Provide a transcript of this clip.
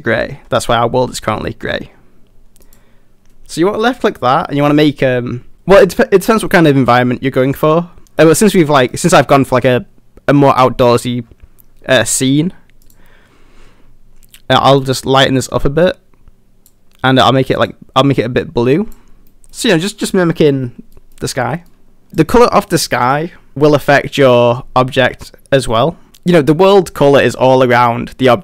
grey. That's why our world is currently grey. So you want to left click that, and you want to make well, it depends what kind of environment you're going for. Since I've gone for like a more outdoorsy scene, I'll just lighten this up a bit, and I'll make it a bit blue. So you know, just mimicking the sky. The color of the sky will affect your object as well. You know, the world color is all around the